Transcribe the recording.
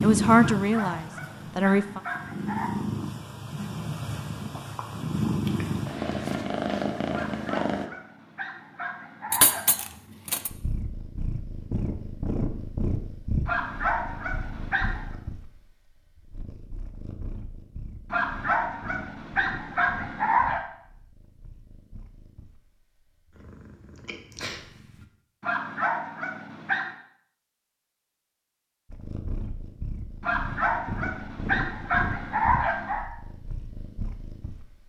It was hard to realize that a